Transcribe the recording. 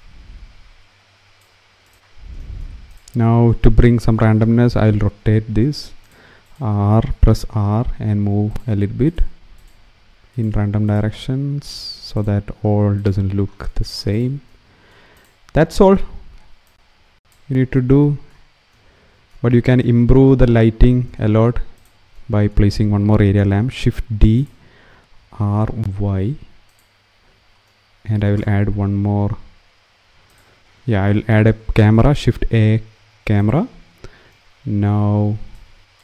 Now to bring some randomness, I'll rotate this, press R and move a little bit in random directions so that all doesn't look the same. That's all you need to do, but you can improve the lighting a lot by placing one more area lamp, Shift D, R, Y, and I will add one more. Yeah, I will add a camera, Shift A, camera. Now